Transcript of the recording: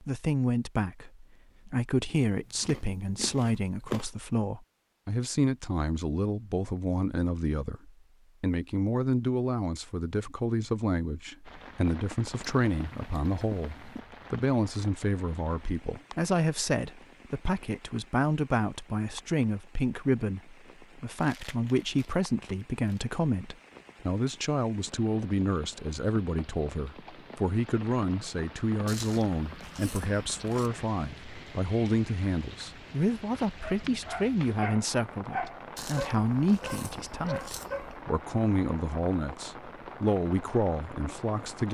The thing went back. I could hear it slipping and sliding across the floor. I have seen at times a little both of one and of the other. In making more than due allowance for the difficulties of language and the difference of training upon the whole, the balance is in favor of our people. As I have said, the packet was bound about by a string of pink ribbon, a fact on which he presently began to comment. Now this child was too old to be nursed, as everybody told her, for he could run, say, 2 yards alone, and perhaps 4 or 5, by holding to handles. With what a pretty string you have encircled it, and how neatly it is tied. Or combing of the hall nets. Lo, we crawl in flocks together.